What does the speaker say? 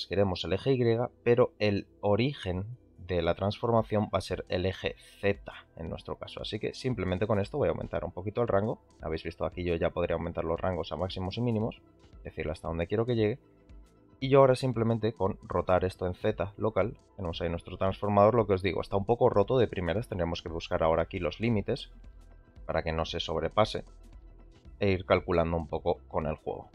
queremos el eje Y, pero el origen de la transformación va a ser el eje Z en nuestro caso. Así que simplemente con esto voy a aumentar un poquito el rango. Habéis visto aquí yo ya podría aumentar los rangos a máximos y mínimos, decirle hasta donde quiero que llegue. Y yo ahora simplemente con rotar esto en Z local, tenemos ahí nuestro transformador, lo que os digo, está un poco roto de primeras, tendríamos que buscar ahora aquí los límites para que no se sobrepase e ir calculando un poco con el juego.